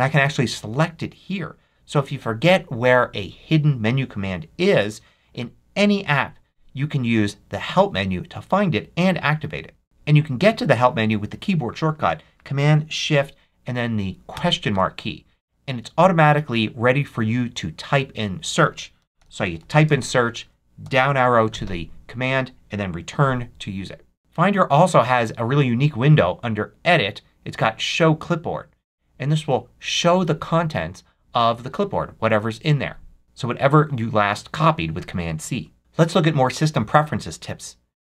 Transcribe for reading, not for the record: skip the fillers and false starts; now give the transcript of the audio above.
I can actually select it here. So if you forget where a hidden menu command is in any app, you can use the Help menu to find it and activate it. And you can get to the Help menu with the keyboard shortcut Command Shift and then the question mark key. And it's automatically ready for you to type in search. So you type in search, down arrow to the command, and then return to use it. Finder also has a really unique window under Edit. It's got Show Clipboard. And this will show the contents of the clipboard, whatever's in there. So whatever you last copied with Command C. Let's look at more system preferences tips.